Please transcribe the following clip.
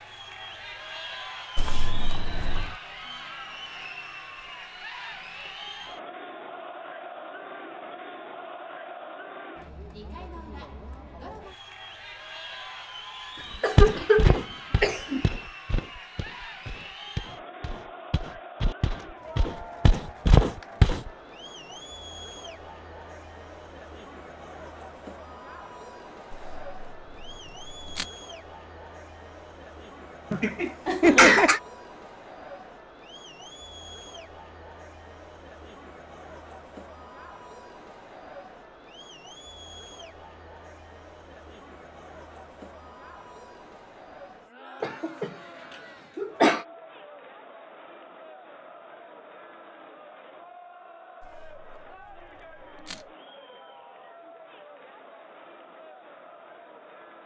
(no speech)